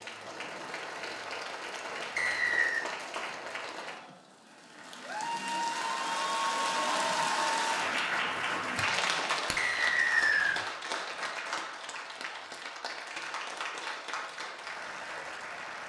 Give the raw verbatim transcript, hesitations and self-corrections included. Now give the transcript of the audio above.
(no speech)